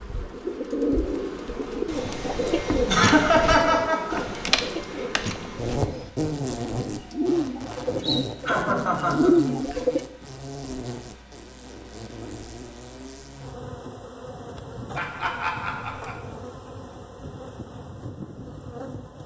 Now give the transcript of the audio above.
(no speech)